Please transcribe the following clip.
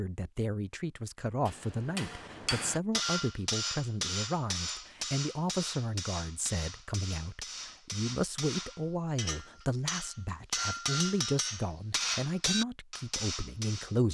that their retreat was cut off for the night, but several other people presently arrived, and the officer on guard said, coming out, "You must wait a while. The last batch have only just gone, and I cannot keep opening and closing